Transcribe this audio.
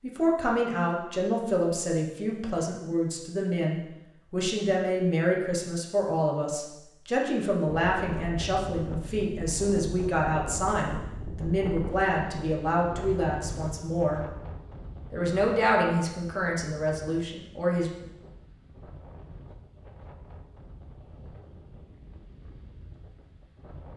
Before coming out, General Phillips said a few pleasant words to the men, wishing them a Merry Christmas for all of us. Judging from the laughing and shuffling of feet as soon as we got outside, the men were glad to be allowed to relax once more. There was no doubting his concurrence in the resolution, or his